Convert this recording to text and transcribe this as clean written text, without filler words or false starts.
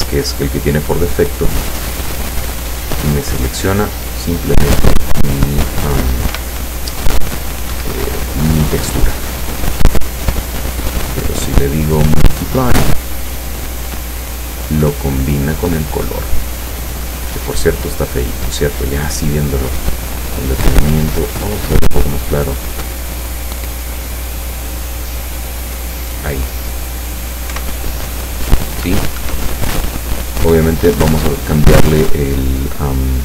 que es el que tiene por defecto, y me selecciona simplemente mi textura. Pero si le digo multiply, lo combina con el color, que por cierto está feíto, ¿cierto? Ya así viéndolo con detenimiento, vamos a ver un poco más claro. Ahí. ¿Sí? Obviamente vamos a cambiarle el